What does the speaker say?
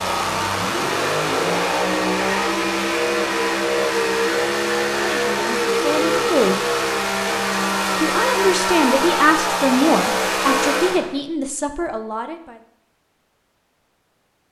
I understand that he asked for more after he had eaten the supper allotted by